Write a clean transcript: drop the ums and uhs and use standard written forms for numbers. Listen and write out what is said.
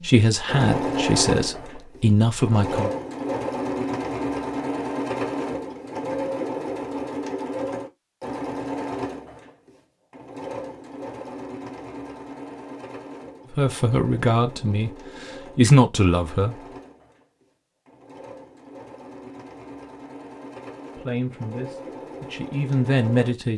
She has had, she says, enough of my for her regard to me is not to love her. Plain from this that she even then meditated